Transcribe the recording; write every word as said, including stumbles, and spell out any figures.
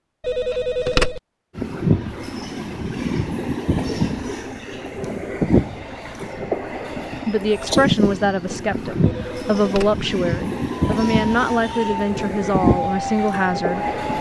But the expression was that of a skeptic, of a voluptuary, of a man not likely to venture his all on a single hazard,